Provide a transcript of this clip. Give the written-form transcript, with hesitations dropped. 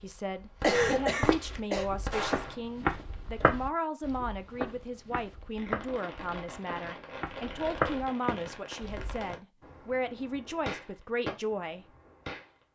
he said, "it hath reached me, O auspicious King, that Kamar al Zaman agreed with his wife Queen Budur upon this matter and told King Armanus what she had said, whereat he rejoiced with great joy."